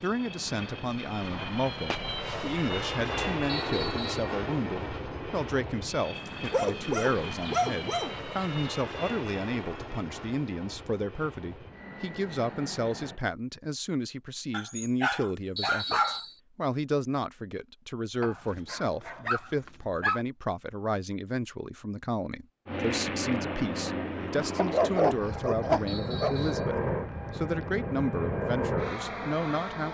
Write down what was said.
During a descent upon the island of Malta, the English had 2 men killed and several wounded, while Drake himself, hit by 2 arrows on the head, found himself utterly unable to punish the Indians for their perfidy. He gives up and sells his patent as soon as he perceives the inutility of his efforts, while he does not forget to reserve for himself the 5th part of any profit arising eventually from the colony. There succeeds a peace, destined to endure throughout the reign of Elizabeth, so that a great number of adventurers know not how